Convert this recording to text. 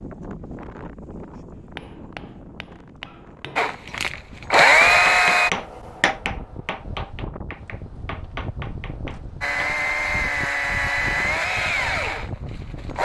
(no speech)